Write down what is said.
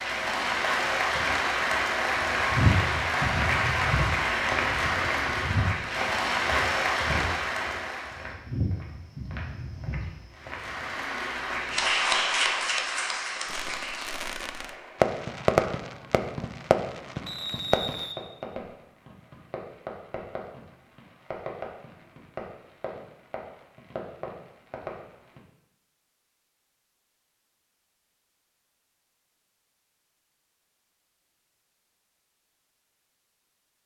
(no speech)